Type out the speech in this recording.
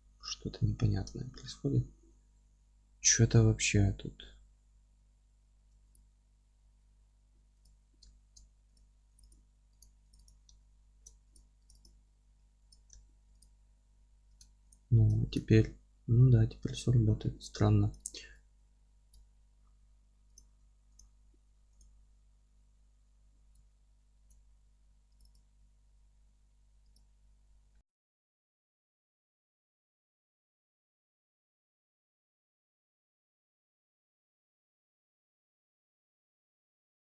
Что-то непонятное происходит. Что-то вообще тут. Ну, теперь, ну да, теперь все работает. Странно.